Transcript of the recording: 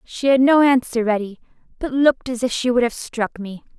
She had no answer ready, but looked as if she would have struck me.